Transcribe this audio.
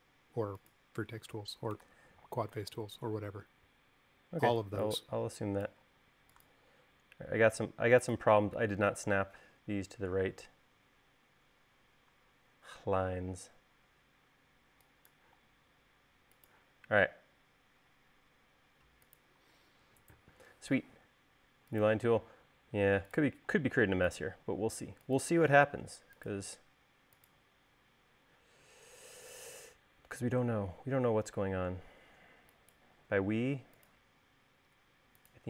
or vertex tools, or quad face tools, or whatever. Okay. All of those. I'll assume that. I got some problems. I did not snap these to the right lines. All right. Sweet. New line tool. Yeah, could be creating a mess here, but we'll see. We'll see what happens because we don't know. We don't know what's going on. By we, I